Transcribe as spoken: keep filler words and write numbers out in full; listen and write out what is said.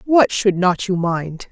What should not you mind?